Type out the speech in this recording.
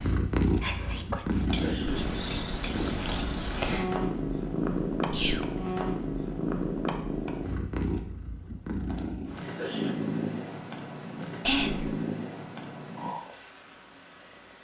A sequence to independence. You.